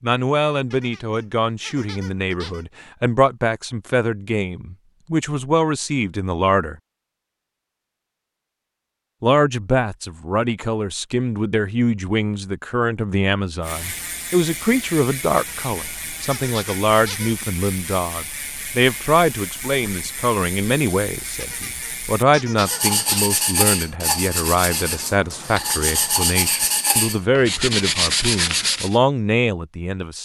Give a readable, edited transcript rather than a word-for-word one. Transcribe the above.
Manuel and Benito had gone shooting in the neighborhood and brought back some feathered game, which was well received in the larder. Large bats of ruddy color skimmed with their huge wings the current of the Amazon. It was a creature of a dark color, something like a large Newfoundland dog. They have tried to explain this coloring in many ways, said he, but I do not think the most learned have yet arrived at a satisfactory explanation. With a very primitive harpoon, a long nail at the end of a